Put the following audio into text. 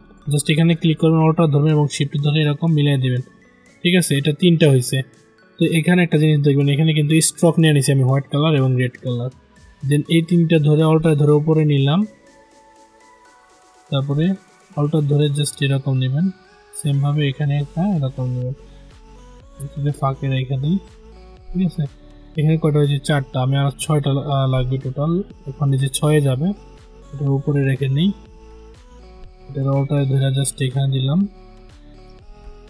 Just এখানে click করবেন, alter ধরবেন এবং শিফট ধরে এরকম মিলিয়ে দেবেন। ঠিক আছে, এটা 3টা হয়েছে। তো এখানে একটা জিনিস দেখবেন, এখানে কিন্তু স্ট্রোক নিয়ে নিয়েছি আমি হোয়াইট কালার এবং রেড কালার। দেন এই 3টা ধরে অল্টার ধরে উপরে নিলাম, তারপরে অল্টার ধরে জাস্ট এরকম নেবেন, সেমভাবে এখানে একটা এরকম নেবেন, এখানে ফাঁকে রেখে দিই। ঠিক আছে, এখানে কয়টা হয়েছে 4টা, আমি আর 6টা লাগবে টোটাল। ওখানে যে 6 যাবে এটা উপরে রেখে নিই, এটা অল্টার ধরে জাস্ট এখানে দিলাম,